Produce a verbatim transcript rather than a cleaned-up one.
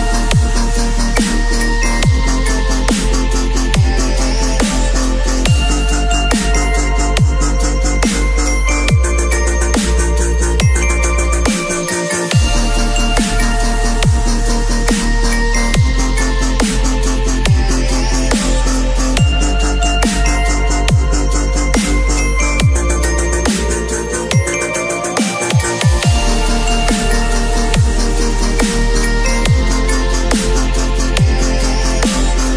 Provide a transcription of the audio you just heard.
(no speech)